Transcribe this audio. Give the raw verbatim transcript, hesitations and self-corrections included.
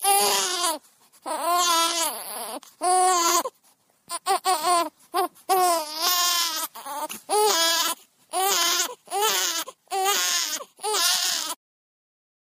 (no speech)